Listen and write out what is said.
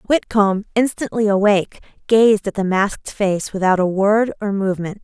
Whitcomb, instantly awake, gazed at the masked face without a word or movement.